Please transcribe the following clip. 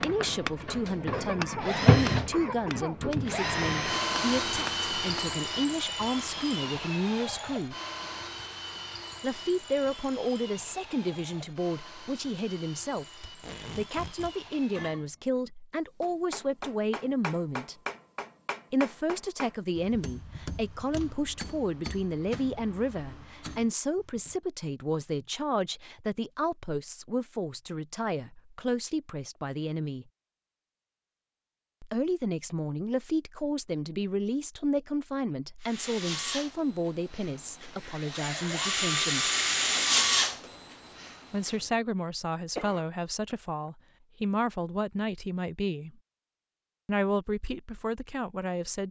In a ship of 200 tons with only 2 guns and 26 men, he attacked and took an English armed schooner with numerous crew. Lafitte thereupon ordered a 2nd division to board, which he headed himself. The captain of the Indiaman was killed, and all were swept away in a moment. In the first attack of the enemy, a column pushed forward between the levee and river, and so precipitate was their charge that the outposts were forced to retire, closely pressed by the enemy. Early the next morning, Lafitte caused them to be released from their confinement and saw them safe on board their pinnace, apologizing the detention. When Sir Sagramore saw his fellow have such a fall, he marvelled what knight he might be. And I will repeat before the Count what I have said